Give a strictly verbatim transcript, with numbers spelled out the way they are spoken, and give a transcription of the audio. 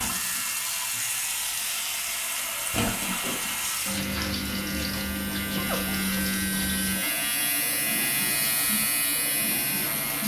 (no speech)